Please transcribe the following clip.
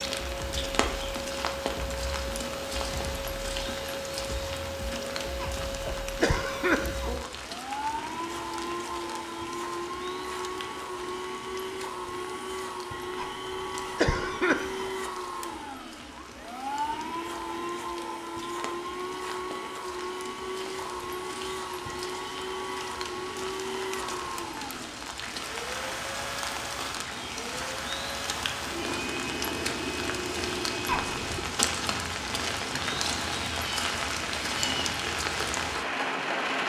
(no speech)